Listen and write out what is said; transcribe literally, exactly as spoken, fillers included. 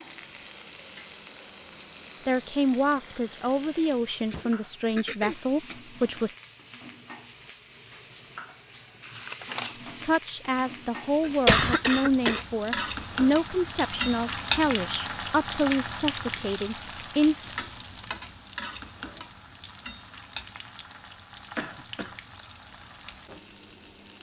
There came wafted over the ocean from the strange vessel, which was such as the whole world has no name for, no conception of, hellish, utterly suffocating, ins